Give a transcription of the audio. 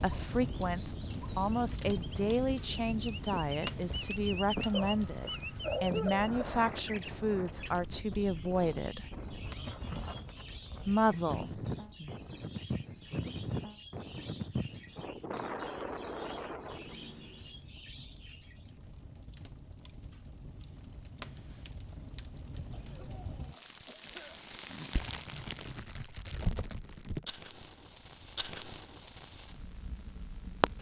A frequent, almost a daily change of diet is to be recommended, and manufactured foods are to be avoided. Muzzle: